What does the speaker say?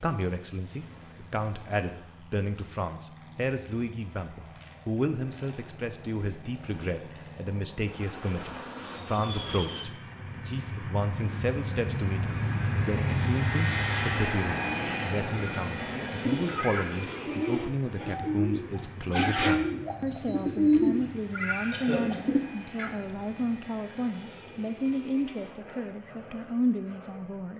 "Come, your excellency," the count added, turning to Franz. "Here is Luigi Vampa, who will himself express to you his deep regret at the mistake he has committed." Franz approached, the chief advancing several steps to meet him. "Your excellency," said Peppino, addressing the count, "if you will follow me, the opening of the catacombs is close at hand." Our sail from the time of leaving Juan Fernandez until our arrival in California, nothing of interest occurred except our own doings on board.